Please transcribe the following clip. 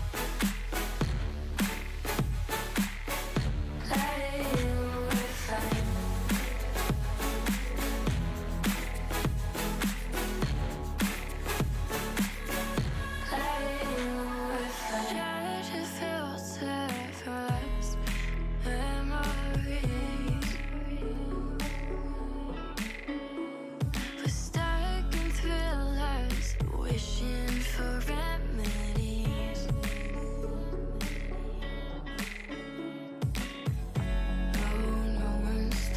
(no speech)